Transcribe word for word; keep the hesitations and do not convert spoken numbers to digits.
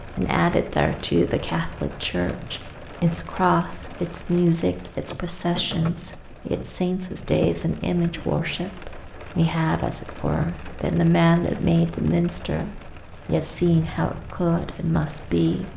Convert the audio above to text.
and added thereto the Catholic Church, its cross, its music, its processions, its saints' days and image worship. We have, as it were, been the man that made the minster, yet seen how it could and must be,